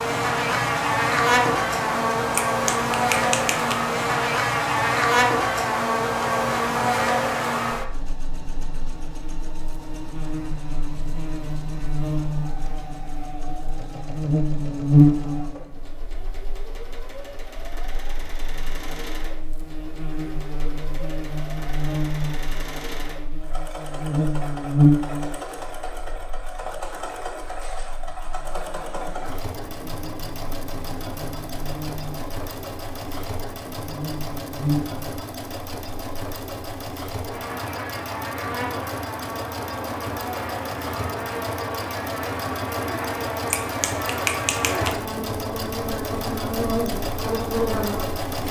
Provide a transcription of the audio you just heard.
(no speech)